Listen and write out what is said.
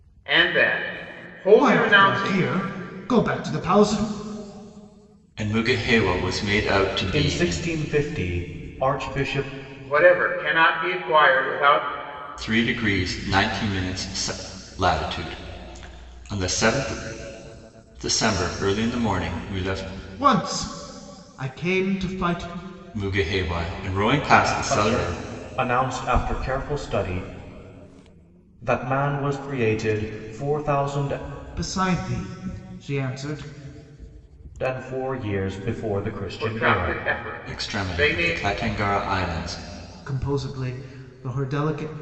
And then, why not here? Go back to the palace. And Mugihewa was made out to be... In 1650, Archbishop... Whatever cannot be acquired without... 3 degrees, 19 minutes latitude. On the 7th of December, early in the morning, we left... Once I came to fight Mugihewa, and rowing past the southern... announced after careful study that man was created 4,000... Beside thee, she answered. And 4 years before the Christian era. Extremity of the Katangara Islands. Composedly, though her delicate